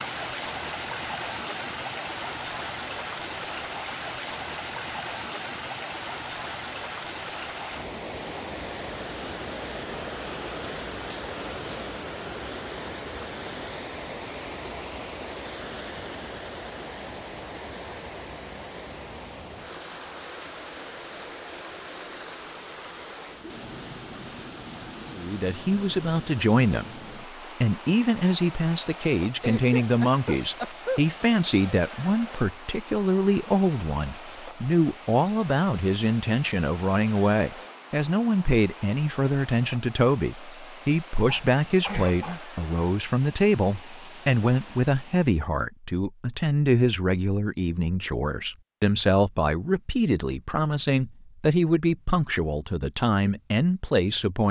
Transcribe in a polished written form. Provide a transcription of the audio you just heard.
That he was about to join them, and even as he passed the cage containing the monkeys, he fancied that one particularly old one knew all about his intention of running away. As no one paid any further attention to Toby, he pushed back his plate, arose from the table, and went with a heavy heart to attend to his regular evening chores, himself by repeatedly promising that he would be punctual to the time and place appointed.